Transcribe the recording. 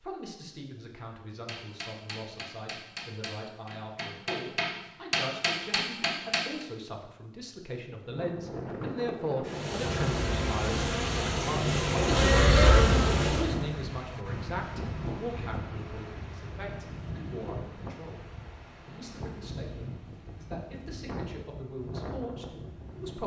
From Mr. Stephen's account of his uncle's sudden loss of sight in the right eye after a fall, I judged that Genevieve had also suffered from dislocation of the lens, and therefore had a transverse iris on the poisoning was much more exact, more calculable in its effect, and more under control. And Mr. Ripple's statement is that if the signature of the will was forged, it was probably